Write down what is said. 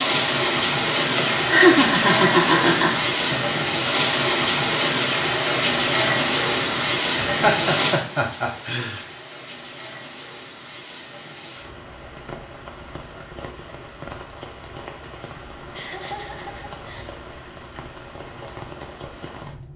(no speech)